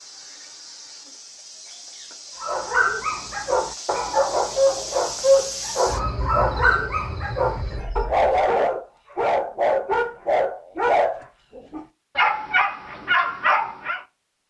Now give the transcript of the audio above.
(no speech)